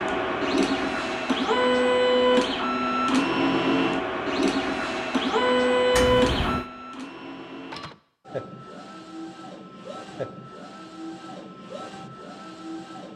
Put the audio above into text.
(no speech)